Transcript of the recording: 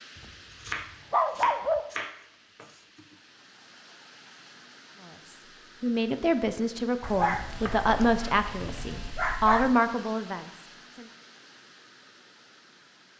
Who made it their business to record, with the utmost accuracy, all remarkable events